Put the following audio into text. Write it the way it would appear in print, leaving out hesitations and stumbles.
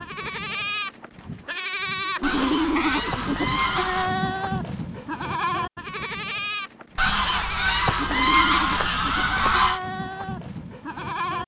(no speech)